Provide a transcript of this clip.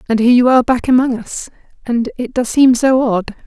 And here you are back among us, and it does seem so odd.